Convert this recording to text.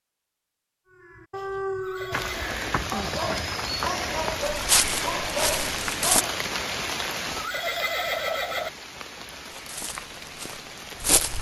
(no speech)